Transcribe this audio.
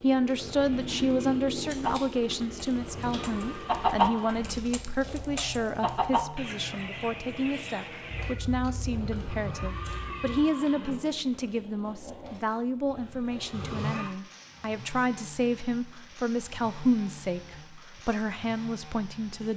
He understood that she was under certain obligations to Miss Calhoun, and he wanted to be perfectly sure of his position before taking a step which now seemed imperative. But he is in a position to give the most valuable information to an enemy. I have tried to save him for Miss Calhoun's sake." But her hand was pointing to the